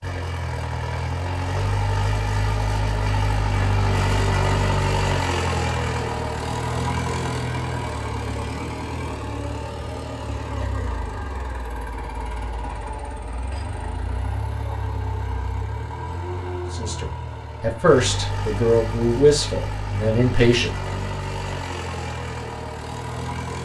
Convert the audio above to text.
At first, the girl grew wistful and then impatient.